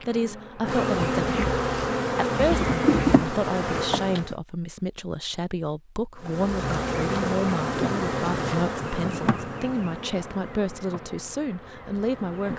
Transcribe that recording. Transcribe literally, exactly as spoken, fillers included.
That is, I felt that I'd done it. At first, I thought I would be ashamed to offer Miss Mitchell a shabby old book, worn with much reading, all marked on with rather notes and pencils. The thing in my chest might burst a little too soon, and leave my work